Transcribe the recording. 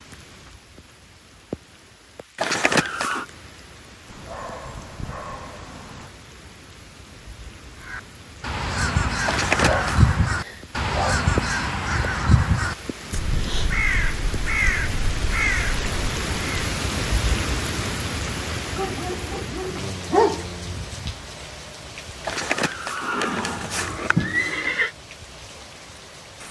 (no speech)